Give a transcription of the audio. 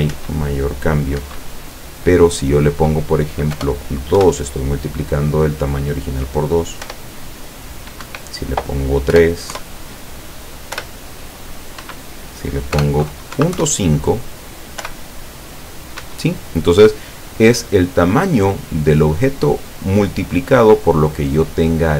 mayor cambio. Pero si yo le pongo, por ejemplo, 2, estoy multiplicando el tamaño original por 2. Si le pongo 3, si le pongo 0.5, ¿sí? Entonces es el tamaño del objeto multiplicado por lo que yo tenga